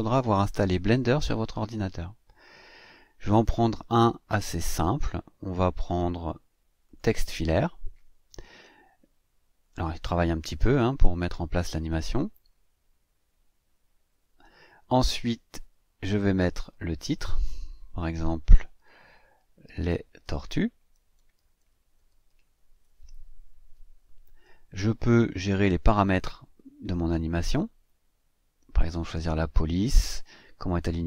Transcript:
Il faudra avoir installé Blender sur votre ordinateur. Je vais en prendre un assez simple. On va prendre texte filaire. Alors il travaille un petit peu pour mettre en place l'animation. Ensuite, je vais mettre le titre. Par exemple, les tortues. Je peux gérer les paramètres de mon animation. Par exemple, choisir la police, comment est alignée